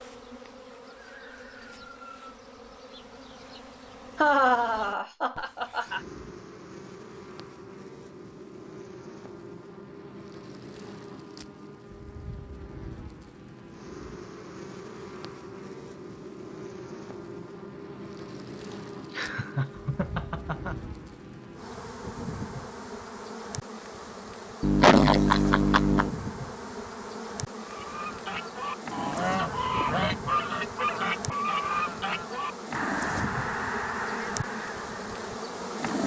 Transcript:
Ah.